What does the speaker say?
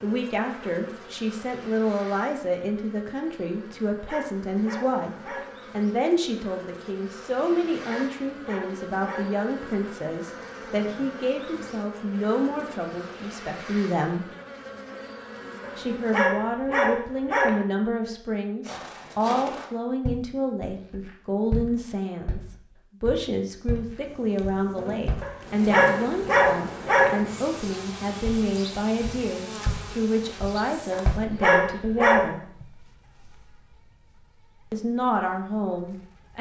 The week after, she sent little Eliza into the country to a peasant and his wife, and then she told the king so many untrue things about the young princes that he gave himself no more trouble respecting them. She heard water rippling from a number of springs, all flowing into a lake with golden sands. Bushes grew thickly around the lake, and at one spot an opening had been made by a deer, through which Eliza went down to the water. "This is not our home,